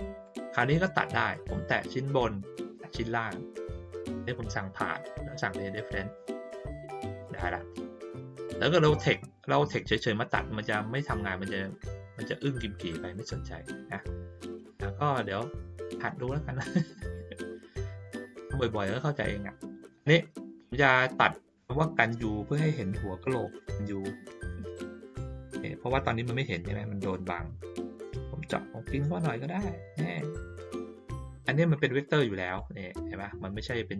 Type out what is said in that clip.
คราวนี้ก็ตัดได้ผมแตะชิ้นบนชิ้นล่างนี่ผมสั่งผ่านแล้วสั่ง reference ได้ละแล้วก็เราเทคเฉยๆมาตัดมันจะไม่ทำงานมันจะอึ้งกิมกี่ไปไม่สนใจนะแล้วก็เดี๋ยวหัดดูแล้วกันนะบ่อยๆก็เข้าใจเองอ่ะนี่ผมจะตัดว่ากันยูเพื่อให้เห็นหัวกะโหลกกันยูเพราะว่าตอนนี้มันไม่เห็นใช่ไหมมันโดนบังผมเจาะของปิ้งก็หน่อยก็ได้อันนี้มันเป็นเวกเตอร์อยู่แล้วเนี่ยเห็นปะมันไม่ใช่เป็น